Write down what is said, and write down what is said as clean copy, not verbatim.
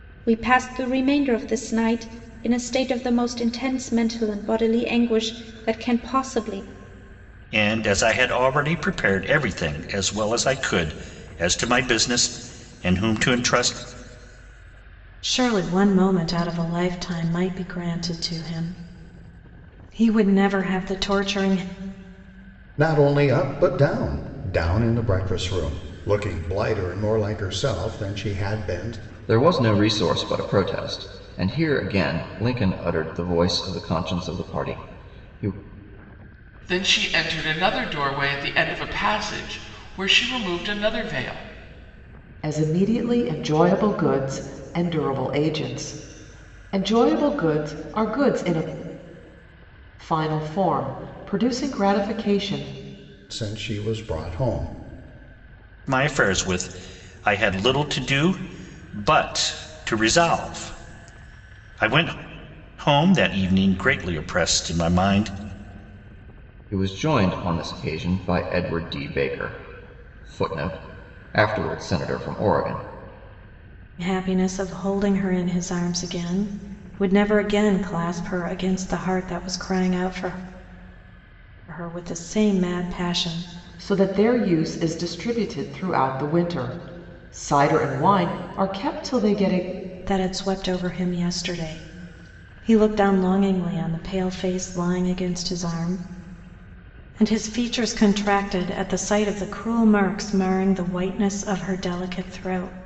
We passed the remainder of this night in a state of the most intense mental and bodily anguish that can possibly... And as I had already prepared everything as well as I could as to my business and whom to entrust... Surely one moment out of a lifetime might be granted to him. He would never have the torturing... Not only up, but down in the breakfast room, looking blighter and more like herself than she had been. There was no resource but a protest, and here again Lincoln uttered the voice of the conscience of the party. Then she entered another doorway at the end of a passage, where she removed another veil. As immediately enjoyable goods and durable agents. Enjoyable goods are goods in a final form, producing gratification. Since she was brought home. My affairs with, I had little to do but to resolve. I went home that evening greatly oppressed in my mind. He was joined on this occasion by Edward D. Baker, footnote, afterwards Senator from Oregon. Happiness of holding her in his arms again, would never again clasp her against the heart that was crying out for her with the same mad passion, so that their use is distributed throughout the winter. Cider and wine are kept till they get a... That had swept over him yesterday. He looked down longingly on the pale face lying against his arm, and his features contracted at the sight of the cruel marks marring the whiteness of her delicate throat.